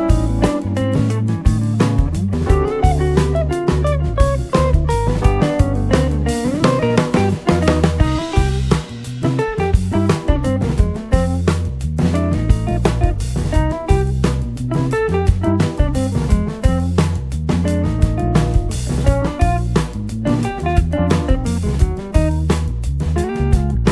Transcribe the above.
(no speech)